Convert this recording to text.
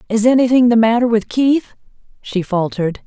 "Is anything the matter with Keith?" she faltered.